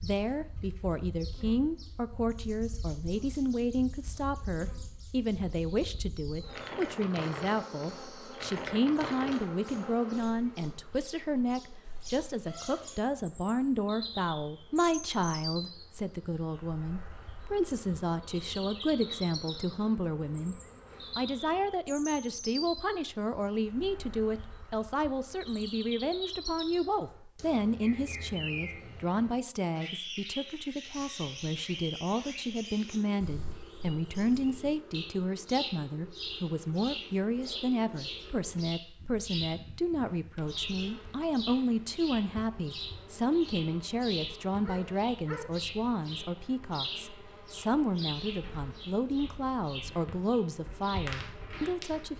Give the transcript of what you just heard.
There, before either king or courtiers or ladies-in-waiting could stop her, even had they wished to do it, which remains doubtful, she came behind the wicked Grognon and twisted her neck just as a cook does a barn-door fowl. "My child," said the good old woman, "princesses ought to show a good example to humbler women. I desire that your majesty will punish her or leave me to do it, else I will certainly be revenged upon you both." Then in his chariot, drawn by stags, he took her to the castle, where she did all that she had been commanded, and returned in safety to her stepmother, who was more furious than ever. "Percinet, Percinet, do not reproach me. I am only too unhappy. Some came in chariots drawn by dragons or swans or peacocks. Some were mounted upon floating clouds or globes of fire. No touch of